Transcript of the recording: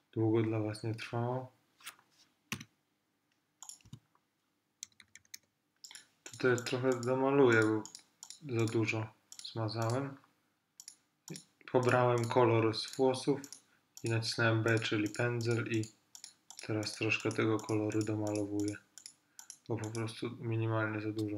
Długo dla was nie trwało. Tutaj trochę domaluję, bo za dużo zmazałem. Pobrałem kolor z włosów i nacisnąłem B, czyli pędzel, i teraz troszkę tego koloru domalowuję, bo po prostu minimalnie za dużo.